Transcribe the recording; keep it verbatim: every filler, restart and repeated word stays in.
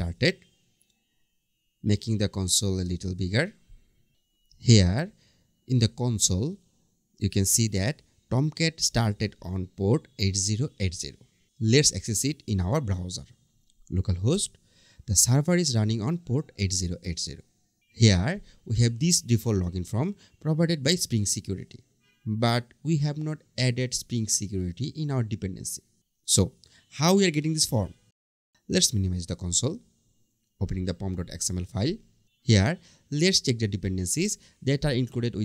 started. Making the console a little bigger. Here in the console, you can see that Tomcat started on port eighty eighty. Let's access it in our browser. Localhost. The server is running on port eighty eighty. Here we have this default login form provided by Spring Security, but we have not added Spring Security in our dependency. So how we are getting this form? Let's minimize the console. Opening the pom dot X M L file. Here let's check the dependencies that are included with